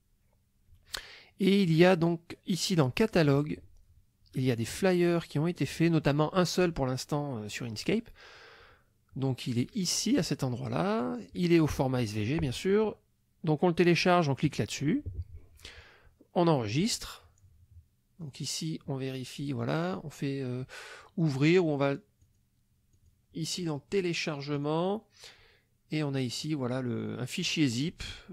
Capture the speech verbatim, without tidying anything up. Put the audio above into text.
Et il y a donc ici dans Catalogue, il y a des flyers qui ont été faits, notamment un seul pour l'instant euh, sur Inkscape. Donc il est ici à cet endroit-là, il est au format S V G bien sûr. Donc on le télécharge, on clique là-dessus, on enregistre. Donc ici on vérifie, voilà, on fait euh, ouvrir, ou on va ici dans téléchargement, et on a ici voilà le, un fichier zip.